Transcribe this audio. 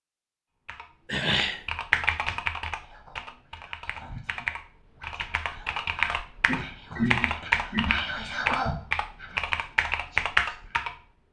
(no speech)